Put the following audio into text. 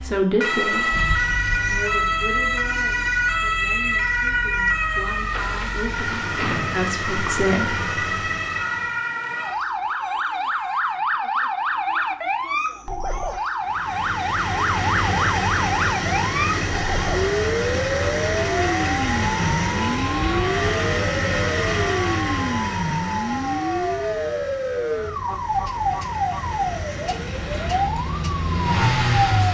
So different. And there was little girl and her name was Susie. One time open. That's folks it.